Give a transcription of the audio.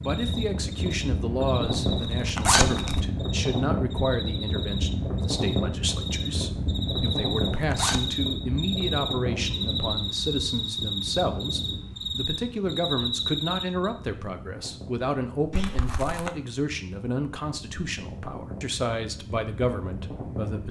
But if the execution of the laws of the national government should not require the intervention of the state legislatures, if they were to pass into immediate operation upon the citizens themselves, the particular governments could not interrupt their progress without an open and violent exertion of an unconstitutional power exercised by the government of the